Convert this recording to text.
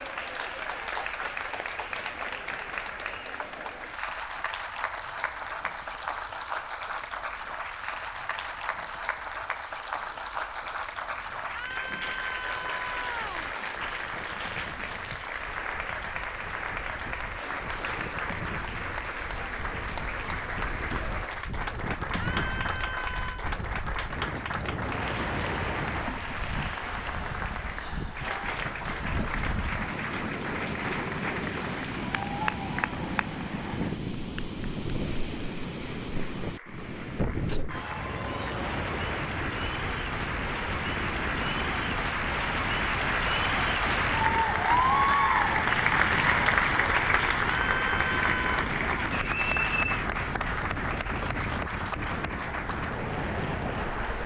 (no speech)